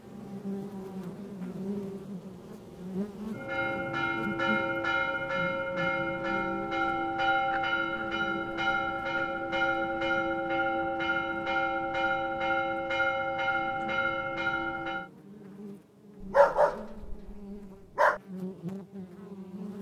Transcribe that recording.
(no speech)